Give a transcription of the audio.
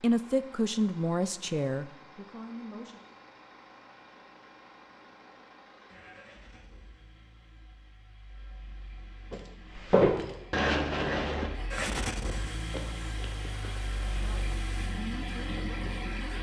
In a thick cushioned Morris chair, recline in motion.